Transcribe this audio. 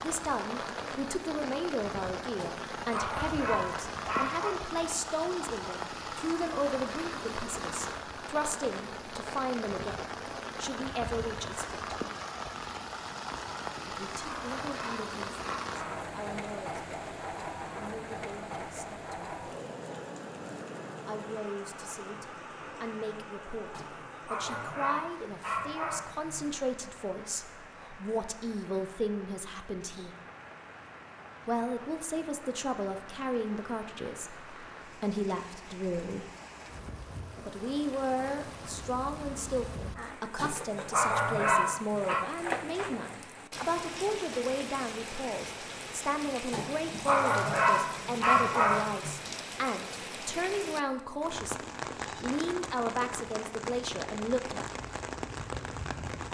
This done, we took the remainder of our gear and heavy ropes, and having placed stones in them, threw them over the brink of the precipice, thrusting to find them again, should we ever reach its foot. We took little heed of these things, our nerves bent, and moved away stepped. I rose to salute her and make a report, but she cried in a fierce, concentrated voice, "What evil thing has happened here?" "Well, it will save us the trouble of carrying the cartridges," and he laughed drearily. But we were strong and skillful, accustomed to such places, moreover, and made none. About a quarter of the way down we paused, standing upon a great boulder that was embedded in the ice, and, turning round cautiously, leaned our backs against the glacier and looked at it.